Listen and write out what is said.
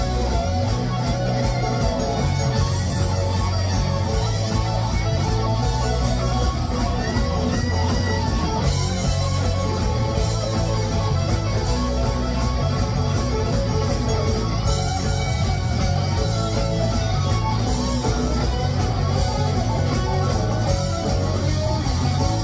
(no speech)